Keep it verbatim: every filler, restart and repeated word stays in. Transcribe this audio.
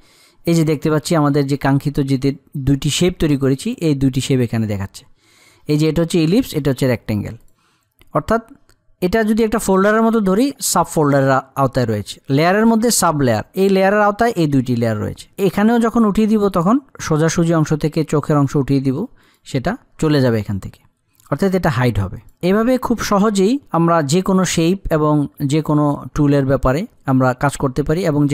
এই যে দেখতে পাচ্ছি আমাদের যে কাঙ্ক্ষিত যে দুইটি শেপ তৈরি করেছি এই দুইটি শেপ এখানে দেখাচ্ছে। এই যে এটা হচ্ছে ইলিপস, এটা হচ্ছে রেক্টেঙ্গেল। অর্থাৎ এটা যদি একটা ফোল্ডারের মতো ধরি, সাব ফোল্ডারের আওতায় রয়েছে, লেয়ারের মধ্যে সাব লেয়ার, এই লেয়ারের আওতায় এই দুইটি লেয়ার রয়েছে। এখানেও যখন উঠিয়ে দিব তখন সোজাসুজি অংশ থেকে চোখের অংশ উঠিয়ে দিব, সেটা চলে যাবে এখান থেকে, অর্থাৎ এটা হাইড হবে। এভাবে খুব সহজেই আমরা যে কোনো শেপ এবং যে কোনো টুলের ব্যাপারে আমরা কাজ করতে পারি এবং